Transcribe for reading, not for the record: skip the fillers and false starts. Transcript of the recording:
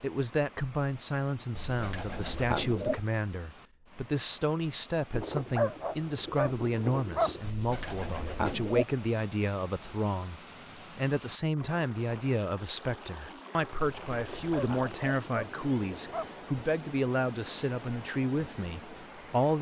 It was that combined silence and sound of the statue of the commander, but this stony step had something indescribably enormous and multiple about it, which awakened the idea of a throng, and at the same time the idea of a specter. I perched by a few of the more terrified coolies, who begged to be allowed to sit up in the tree with me. All